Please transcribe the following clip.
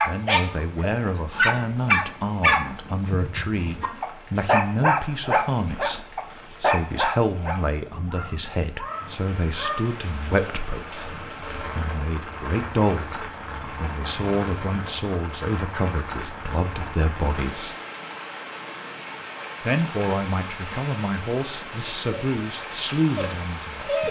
Then will they wear of a fair knight armed under a tree, lacking no piece of harness, save his helm lay under his head. So they stood and wept both, and made great dole, when they saw the bright swords overcovered with blood of their bodies. Then, or I might recover my horse, this Sir Breuse slew the damsel,